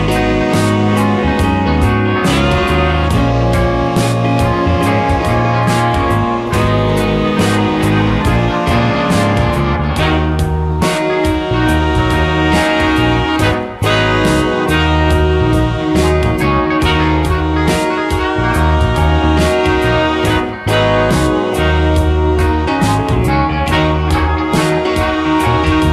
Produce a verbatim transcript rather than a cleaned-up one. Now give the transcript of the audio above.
(no speech)